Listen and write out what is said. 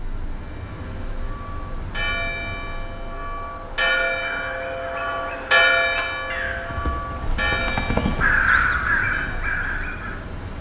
(no speech)